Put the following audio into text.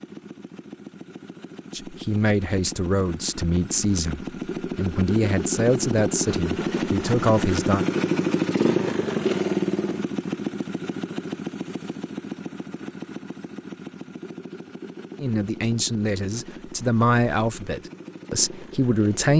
He made haste to Rhodes to meet Caesar, and when he had sailed to that city, he took off his of the ancient letters to the Maya alphabet. He would retain